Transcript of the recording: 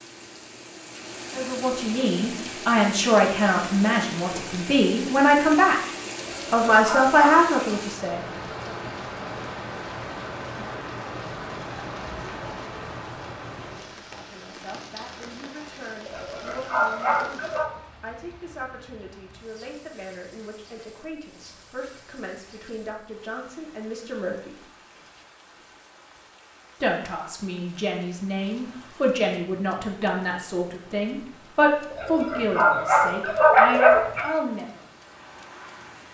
Over what you mean, I am sure I cannot imagine what it can be when I come back. Of myself I have nothing to say. After myself, that when you return, you will find me wounded. I take this opportunity to relate the manner in which an acquaintance first commenced between Dr. Johnson and Mr. Murphy. Don't ask me Jenny's name, for Jenny would not have done that sort of thing. But for Gilderoy's sake, I'll never.